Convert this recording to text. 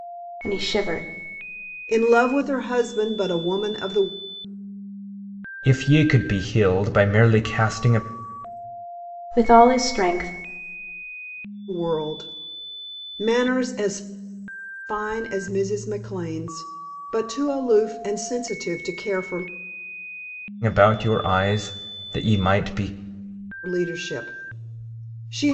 and he shivered. In love with her husband, but a woman of the... If ye could be healed by merely casting a... With all his strength. World. Manners as fine as Mrs. McLean's, but too aloof and sensitive to care for... About your eyes, that ye might be... Leadership. She